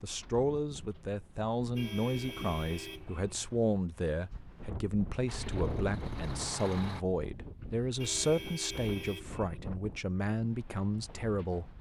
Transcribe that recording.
The strollers with their 1,000 noisy cries who had swarmed there had given place to a black and sullen void. There is a certain stage of fright in which a man becomes terrible.